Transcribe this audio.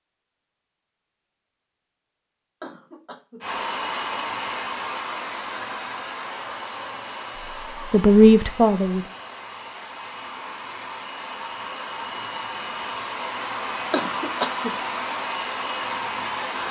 The bereaved father